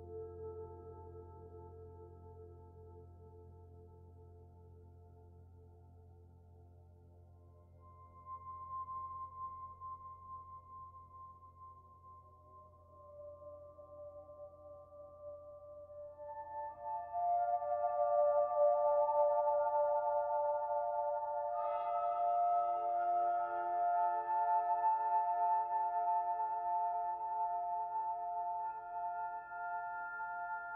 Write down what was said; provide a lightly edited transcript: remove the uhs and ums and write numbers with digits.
(no speech)